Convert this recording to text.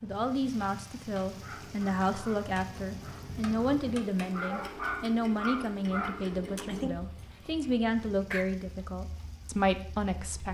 With all these mouths to fill, and the house to look after, and no one to do the mending, and no money coming in to pay the butcher's bill, things began to look very difficult. Might unexpected.